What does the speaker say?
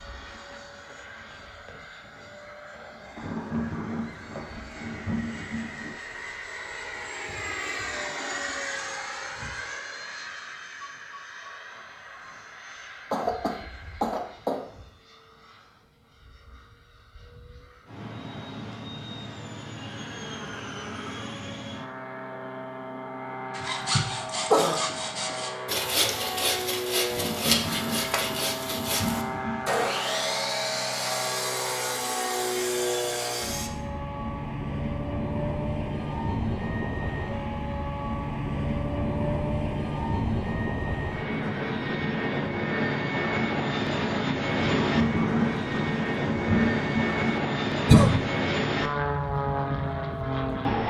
(no speech)